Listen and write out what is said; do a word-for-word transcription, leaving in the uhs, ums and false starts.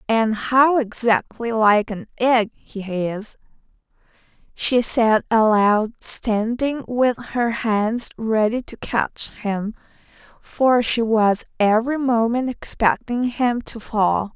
And how exactly like an egg he is, she said aloud, standing with her hands ready to catch him, for she was every moment expecting him to fall.